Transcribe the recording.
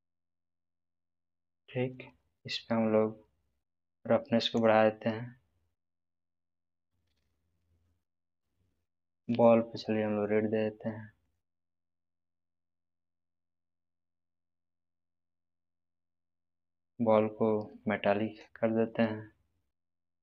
ठीक। इस पे हम लोग रफनेस को बढ़ा देते हैं। बॉल पे चलिए हम लोग रेड दे देते हैं। बॉल को मेटालिक कर देते हैं।